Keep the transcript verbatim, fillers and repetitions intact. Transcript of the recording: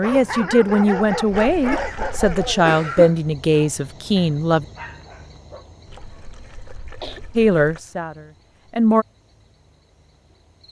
as you did when you went away," said the child, bending a gaze of keen love. Paler, sadder, and more